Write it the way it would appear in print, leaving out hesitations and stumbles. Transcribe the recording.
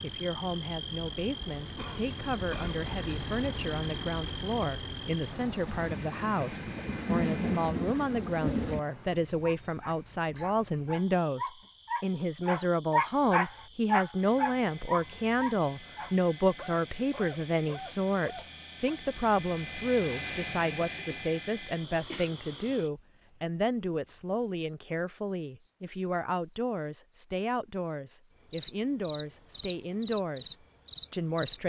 If your home has no basement, take cover under heavy furniture on the ground floor, in the center part of the house, or in a small room on the ground floor that is away from outside walls and windows. In his miserable home, he has no lamp or candle, no books or papers of any sort. Think the problem through, decide what's the safest and best thing to do, and then do it slowly and carefully. If you are outdoors, stay outdoors. If indoors, stay indoors. More straight.